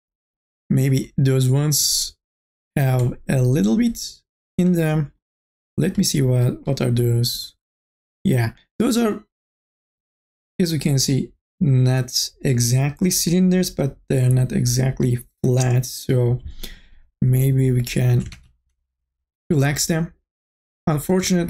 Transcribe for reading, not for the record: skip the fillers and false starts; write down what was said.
maybe those ones have a little bit in them. Let me see what are those. Yeah, those are, as you can see, not exactly cylinders, but they're not exactly flat, so maybe we can relax them. Unfortunately,